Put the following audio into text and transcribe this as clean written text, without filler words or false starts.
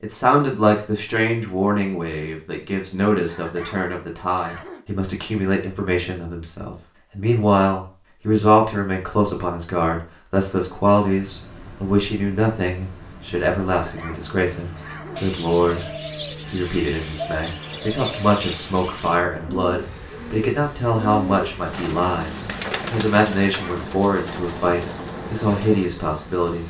It sounded like the strange warning wave that gives notice of the turn of the tide. He must accumulate information of himself, and meanwhile he resolved to remain close upon his guard, lest those qualities of which he knew nothing should everlastingly disgrace him. Good Lord, he repeated in dismay. They talked much of smoke, fire, and blood, but he could not tell how much might be lies. His imagination went forwards to a fight. He saw hideous possibilities.